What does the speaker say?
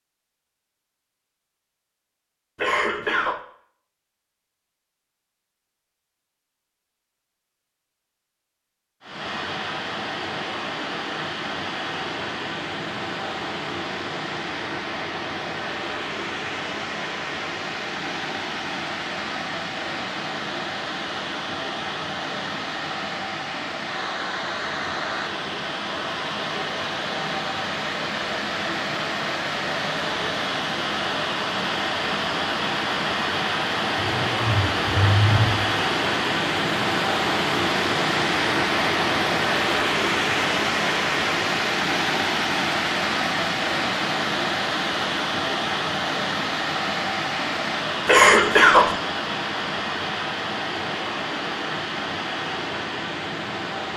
(no speech)